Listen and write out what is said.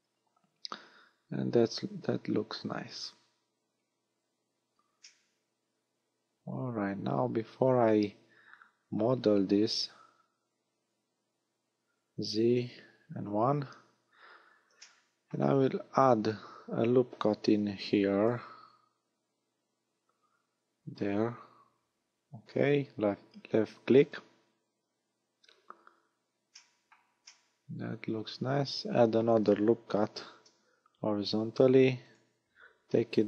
and that looks nice. Alright, now before I model this Z and 1, and I will add a loop cut in here, there, okay, left click, that looks nice. Add another loop cut horizontally, take it